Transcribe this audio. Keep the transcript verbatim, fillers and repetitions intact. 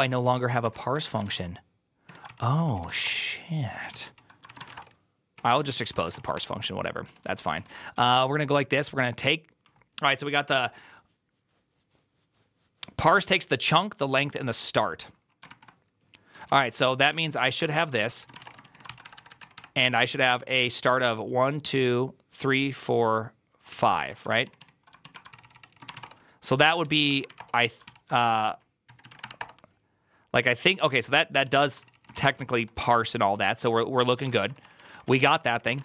I no longer have a parse function. Oh, shit. I'll just expose the parse function, whatever. That's fine. Uh, we're going to go like this. We're going to take... All right, so we got the... Parse takes the chunk, the length, and the start. All right, so that means I should have this. And I should have a start of one, two, three, four, five, right? So that would be... I uh, Like, I think... Okay, so that, that does technically parse and all that, so we're, we're looking good. We got that thing.